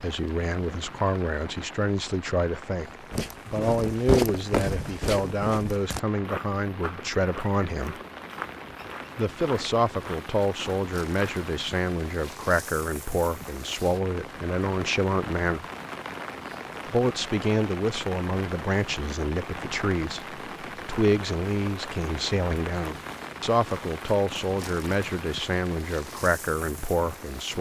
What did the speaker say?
As he ran with his comrades, he strenuously tried to think. But all he knew was that if he fell down, those coming behind would tread upon him. The philosophical tall soldier measured his sandwich of cracker and pork and swallowed it in a nonchalant manner. Bullets began to whistle among the branches and nip at the trees. Twigs and leaves came sailing down. The philosophical tall soldier measured his sandwich of cracker and pork and swallowed